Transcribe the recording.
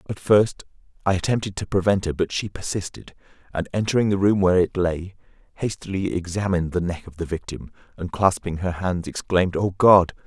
At first I attempted to prevent her, but she persisted, and entering the room where it lay, hastily examined the neck of the victim, and clasping her hands, exclaimed, "O God!